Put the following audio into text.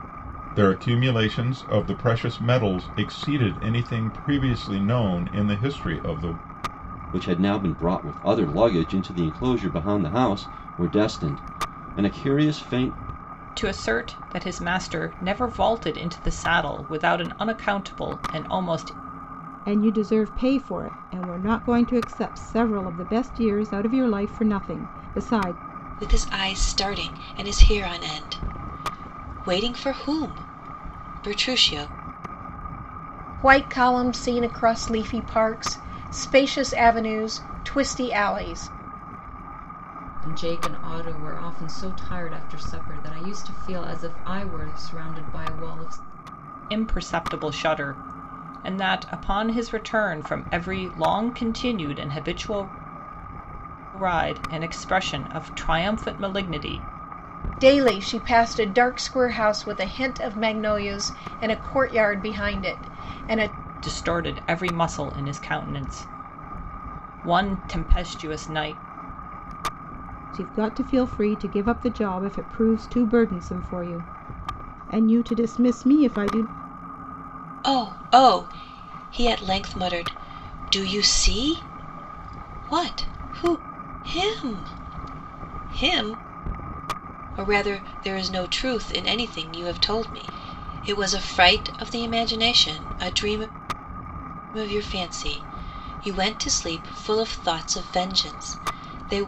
Their accumulations of the precious metals exceeded anything previously known in the history of the which had now been brought with other luggage into the enclosure behind the house, were destined, and a curious faint to assert that his master never vaulted into the saddle without an unaccountable and almost and you deserve pay for it, and we're not going to accept several of the best years out of your life for nothing. Besides, with his eyes starting and his hair on end. Waiting for whom? Bertuccio. White columns seen across leafy parks, spacious avenues, twisty alleys. And Jake and Otto were often so tired after supper that I used to feel as if I were surrounded by a wall of imperceptible shudder, and that upon his return from every long-continued and habitual ride an expression of triumphant malignity. Daily she passed a dark square house with a hint of magnolias and a courtyard behind it, and a distorted every muscle in his countenance. One tempestuous night, you've got to feel free to give up the job if it proves too burdensome for you, and you to dismiss me if I do. Oh, he at length muttered. Do you see? What? Who? Him? Him? Or rather, there is no truth in anything you have told me. It was a fright of the imagination, a dream of your fancy. You went to sleep full of thoughts of vengeance. They